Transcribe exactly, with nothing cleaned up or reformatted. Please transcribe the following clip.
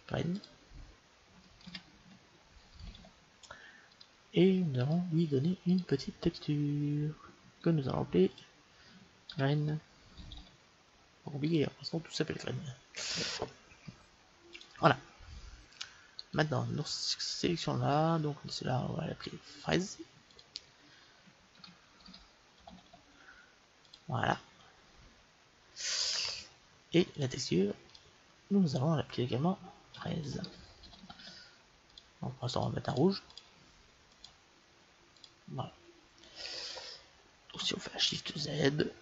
Prenne. Et nous allons lui donner une petite texture que nous allons appeler graine. Pour oublier, pour l'instant tout s'appelle graine. Voilà. Maintenant, nous sélectionnons là, donc c'est là, on va l'appeler fraise. Voilà. Et la texture, nous allons l'appeler également fraise. Donc pour l'instant on va mettre un rouge. Voilà. Donc si on fait un Shift Z,